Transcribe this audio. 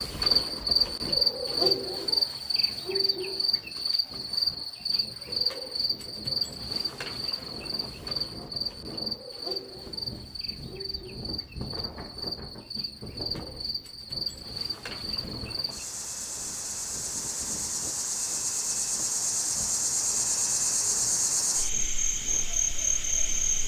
(no speech)